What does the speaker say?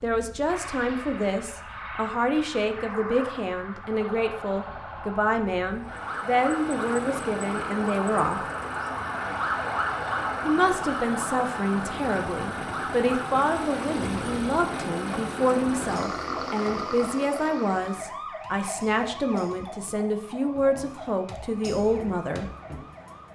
There was just time for this, a hearty shake of the big hand and a grateful, "Goodbye, ma'am." Then the word was given and they were off. He must have been suffering terribly, but he thought of the women who loved him before himself, and busy as I was, I snatched a moment to send a few words of hope to the old mother.